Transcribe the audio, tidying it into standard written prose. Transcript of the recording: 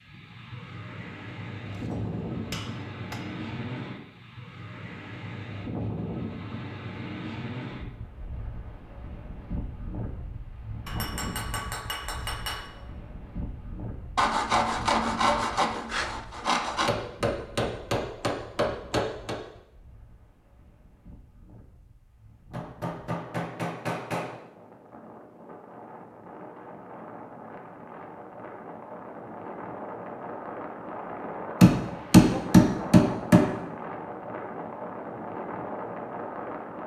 (no speech)